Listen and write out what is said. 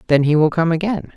then he will come again.